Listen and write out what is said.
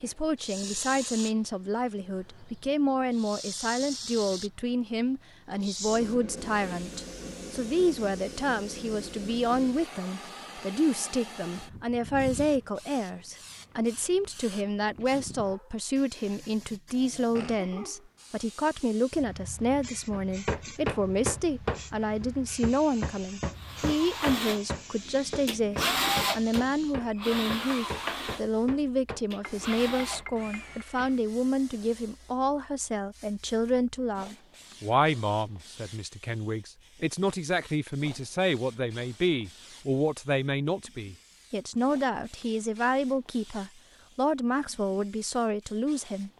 His poaching, besides a means of livelihood, became more and more a silent duel between him and his boyhood's tyrant. So these were the terms he was to be on with them, the deuce take them, and their pharisaical airs. And it seemed to him that Westall pursued him into these low dens. But he caught me looking at a snare this morning. It were misty, and I didn't see no one coming. He and his could just exist, and the man who had been in youth the lonely victim of his neighbor's scorn had found a woman to give him all herself and children to love. "Why, ma'am," said Mr. Kenwigs, "it's not exactly for me to say what they may be, or what they may not be." Yet no doubt he is a valuable keeper. Lord Maxwell would be sorry to lose him.